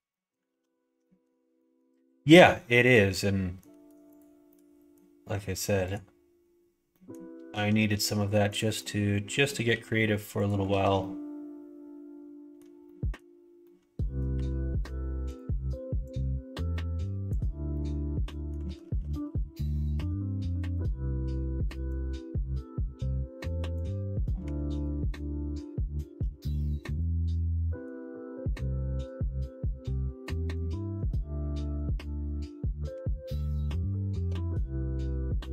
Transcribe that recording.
Yeah, it is, and like I said, I needed some of that just to get creative for a little while.